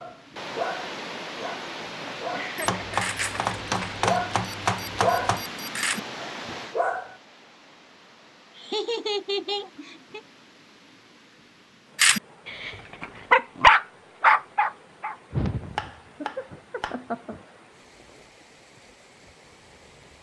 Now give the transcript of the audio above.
(no speech)